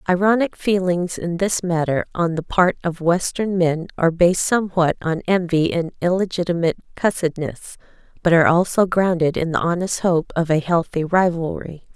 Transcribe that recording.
Ironic feelings in this matter on the part of Western men are based somewhat on envy and illegitimate cussedness, but are also grounded in the honest hope of a healthy rivalry.